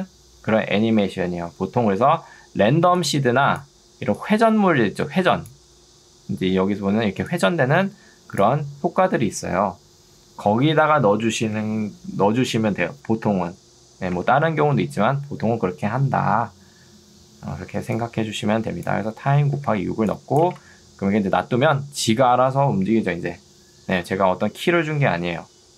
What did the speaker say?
그런 애니메이션이에요. 보통 그래서 랜덤 시드나 이런 회전물 있죠. 회전. 이제 여기서 보면 이렇게 회전되는 그런 효과들이 있어요. 거기다가 넣어주시면 돼요. 보통은. 네, 뭐 다른 경우도 있지만 보통은 그렇게 한다. 그렇게 생각해 주시면 됩니다. 그래서 타임 곱하기 6을 넣고 그럼 이제 놔두면 지가 알아서 움직이죠. 이제 네, 제가 어떤 키를 준 게 아니에요.